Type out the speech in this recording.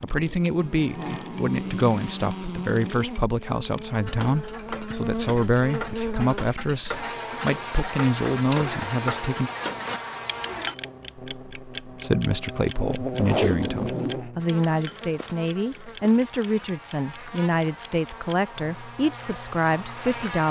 A pretty thing it would be, wouldn't it, to go and stop at the very first public house outside the town, so that Sowerberry, if he come up after us, might poke in his old nose and have us taken, said Mr. Claypole in a jeering tone. Of the United States Navy, and Mr. Richardson, United States Collector, each subscribed $50